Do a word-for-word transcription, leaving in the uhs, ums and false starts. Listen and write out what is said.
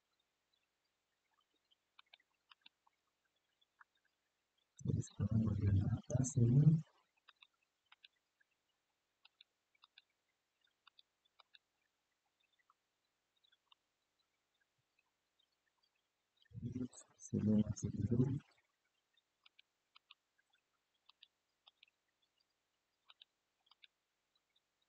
Sekarang bagian atas ini sini masih dulu.